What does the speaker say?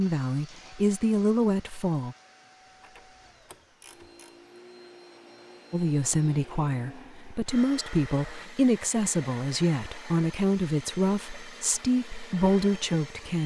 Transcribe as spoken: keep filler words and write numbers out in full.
Valley is the Illilouette Fall. The Yosemite Choir, but to most people inaccessible as yet on account of its rough, steep, boulder-choked canyon.